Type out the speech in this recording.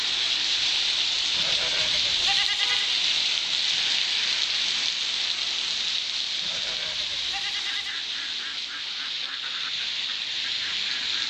(no speech)